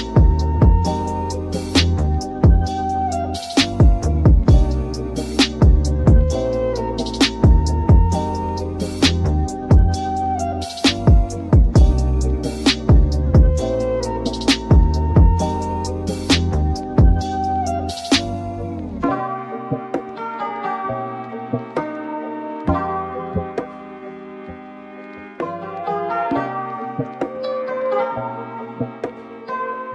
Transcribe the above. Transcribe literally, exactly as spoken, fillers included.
(no speech)